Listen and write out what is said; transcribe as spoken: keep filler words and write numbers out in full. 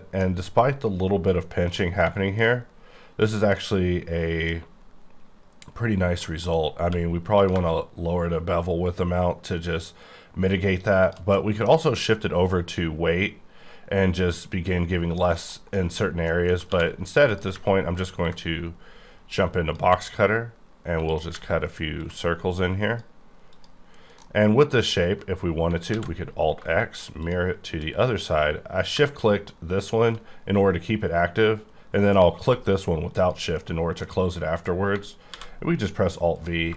And despite the little bit of pinching happening here, this is actually a pretty nice result. I mean, we probably want to lower the bevel width amount to just mitigate that, but we could also shift it over to weight and just begin giving less in certain areas. But instead, at this point, I'm just going to jump into box cutter, and we'll just cut a few circles in here. And with this shape, if we wanted to, we could Alt X, mirror it to the other side. I shift clicked this one in order to keep it active, and then I'll click this one without shift in order to close it afterwards. And we just press Alt V